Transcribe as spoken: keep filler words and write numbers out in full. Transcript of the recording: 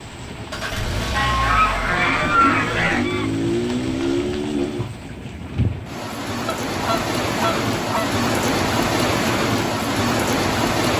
(no speech)